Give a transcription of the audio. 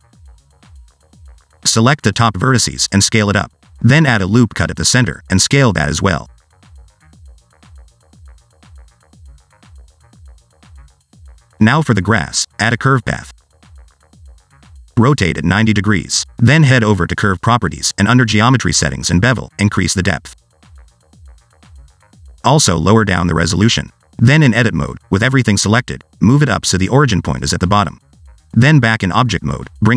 Select the top vertices and scale it up. Then add a loop cut at the center and scale that as well. Now for the grass, add a curve path. Rotate at 90 degrees. Then head over to Curve Properties and under Geometry Settings and Bevel, increase the depth. Also lower down the resolution. Then in Edit Mode, with everything selected, move it up so the origin point is at the bottom. Then back in Object Mode, bring